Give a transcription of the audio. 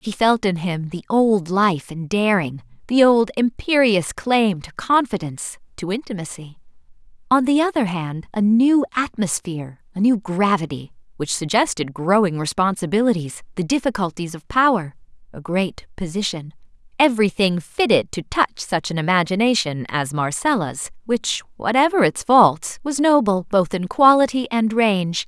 He felt in him the old life and daring, the old imperious claim to confidence, to intimacy. On the other hand, a new atmosphere, a new gravity, which suggested growing responsibilities, the difficulties of power, a great position. Everything fitted to touch such an imagination as Marcella's, which, whatever its faults, was noble both in quality and range,